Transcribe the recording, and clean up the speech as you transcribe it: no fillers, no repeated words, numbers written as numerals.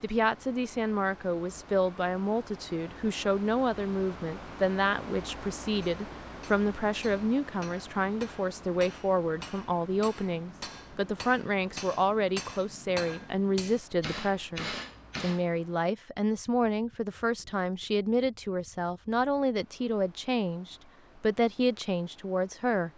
The Piazza di San Marco was filled by a multitude who showed no other movement than that which proceeded from the pressure of newcomers trying to force their way forward from all the openings. But the front ranks were already close serried and resisted the pressure. In married life, and this morning for the first time she admitted to herself not only that Tito had changed, but that he had changed towards her.